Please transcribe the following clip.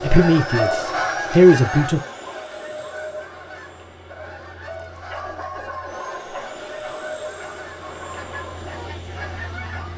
Epimetheus, here is a beautiful...